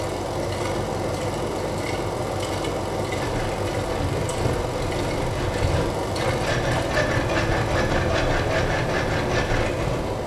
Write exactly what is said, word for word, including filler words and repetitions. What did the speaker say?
(no speech)